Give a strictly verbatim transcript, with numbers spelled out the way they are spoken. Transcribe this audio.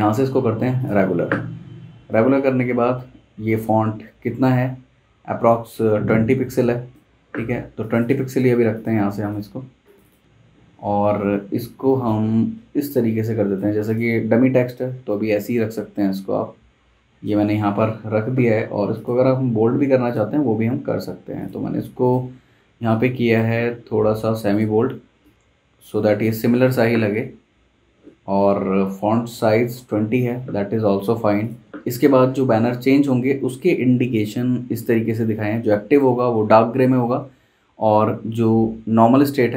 यहाँ से इसको करते हैं रेगुलर। रेगुलर करने के बाद ये फॉन्ट कितना है, अप्रॉक्स ट्वेंटी पिक्सल है, ठीक है। तो ट्वेंटी पिक्सल ये भी रखते हैं यहाँ से हम इसको, और इसको हम इस तरीके से कर देते हैं जैसे कि डमी टेक्स्ट है तो अभी ऐसे ही रख सकते हैं इसको आप। ये मैंने यहाँ पर रख दिया है, और इसको अगर हम बोल्ड भी करना चाहते हैं वो भी हम कर सकते हैं। तो मैंने इसको यहाँ पे किया है थोड़ा सा सेमी बोल्ड, सो दैट ये सिमिलर सा ही लगे, और फॉन्ट साइज़ ट्वेंटी है, दैट इज़ ऑल्सो फाइन। इसके बाद जो बैनर चेंज होंगे उसके इंडिकेशन इस तरीके से दिखाएं, जो एक्टिव होगा वो डार्क ग्रे में होगा, और जो नॉर्मल स्टेट है